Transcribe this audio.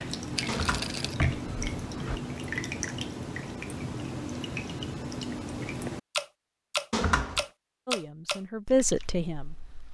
Williams and her visit to him.